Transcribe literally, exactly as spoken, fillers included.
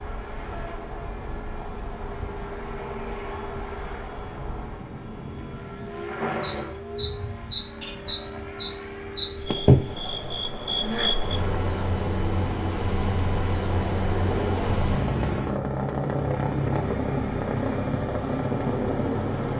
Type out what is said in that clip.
(no speech)